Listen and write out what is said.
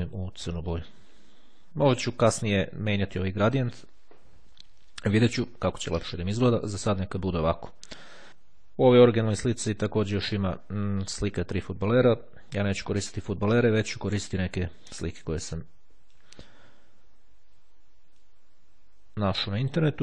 u crnu boju. Ovo ću kasnije menjati ovaj gradijent. Vidjet ću kako će lepše da mi izgleda. Za sad neka bude ovako. U ovoj originalnoj slici također još ima slika 3 fudbalera. Ja neću koristiti fudbalere, već ću koristiti neke slike koje sam našao na internetu.